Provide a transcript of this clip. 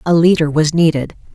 A leader was needed.